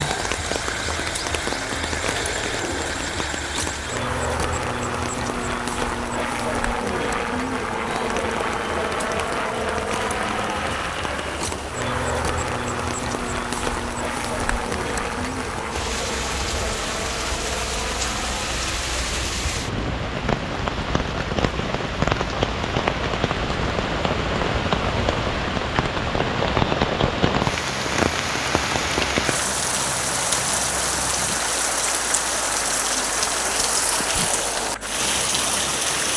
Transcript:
(no speech)